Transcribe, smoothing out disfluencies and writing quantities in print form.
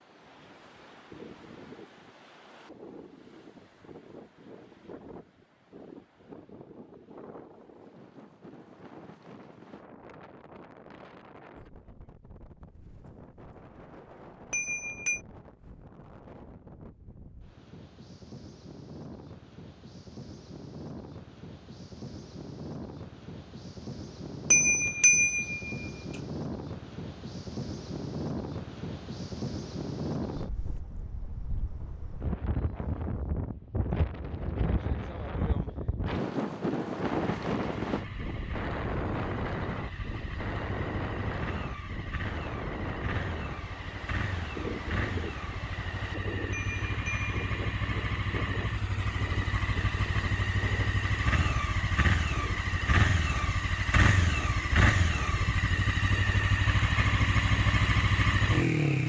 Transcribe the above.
Senza odio.